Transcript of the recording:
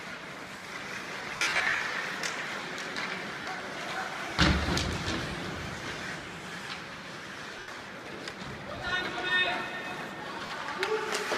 (no speech)